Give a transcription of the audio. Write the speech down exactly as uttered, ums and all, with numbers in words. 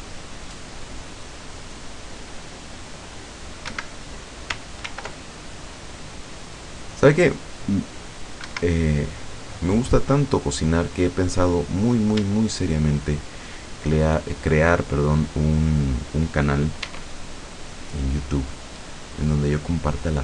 ¿Sabe qué? Eh, me gusta tanto cocinar que he pensado muy muy muy seriamente crea, crear perdón, un, un canal en YouTube en donde yo comparta la